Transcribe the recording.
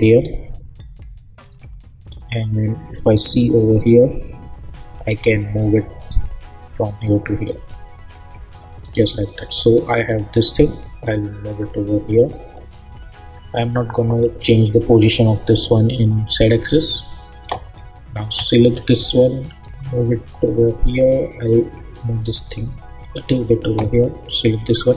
here, and if I see over here, I can move it from here to here, just like that. So I have this thing, I'll move it over here. I'm not gonna change the position of this one in Z-axis. Now select this one, move it over here. I'll move this thing a little bit over here, select this one,